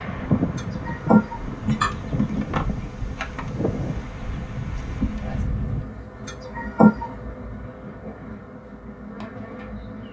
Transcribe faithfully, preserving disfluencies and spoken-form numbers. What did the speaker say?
(no speech)